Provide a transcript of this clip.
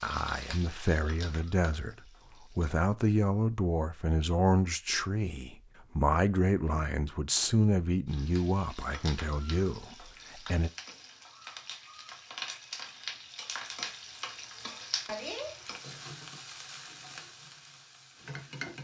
I am the fairy of the desert, without the yellow dwarf and his orange tree. My great lions would soon have eaten you up, I can tell you. And it...